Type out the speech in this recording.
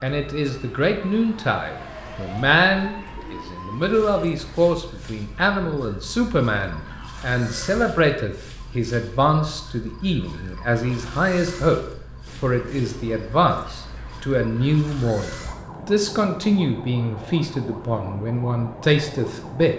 and it is the great noontide, when man is in the middle of his course between animal and Superman, and celebrateth his advance to the evening as his highest hope, for it is the advance to a new morning. This continue being feasted upon when one tasteth best.